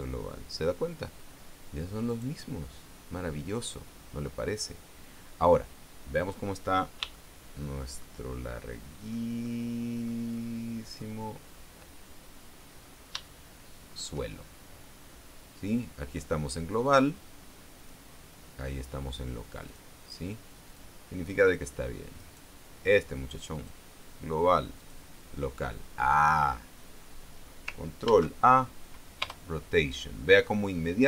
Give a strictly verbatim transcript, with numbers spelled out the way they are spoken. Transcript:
global. ¿Se da cuenta? Ya son los mismos. Maravilloso, ¿no le parece? Ahora, veamos cómo está nuestro larguísimo suelo. ¿Sí? Aquí estamos en global, ahí estamos en local. ¿Sí? Significa de que está bien. Este muchachón, global, local. Ah, control A, rotation. Vea cómo inmediatamente